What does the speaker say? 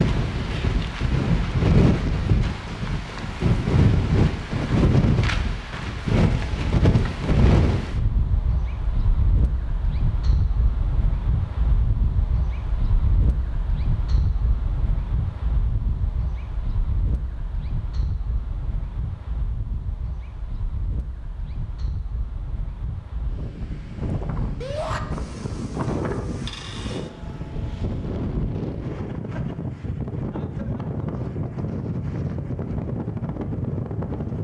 (no speech)